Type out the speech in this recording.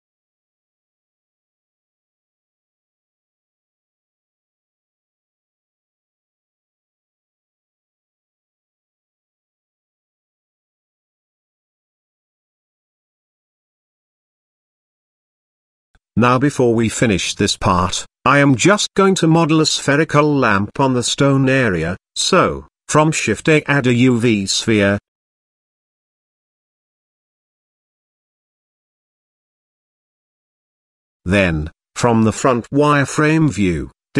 Now before we finish this part, I am just going to model a spherical lamp on the stone area, so, from Shift A add a UV sphere. Then, from the front wireframe view,